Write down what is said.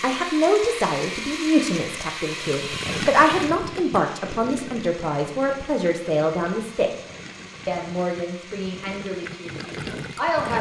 I have no desire to be mutinous, Captain Kidd, but I have not embarked upon this enterprise for a pleasure sail down the Styx. Then Morgan screamed angrily to you. I'll have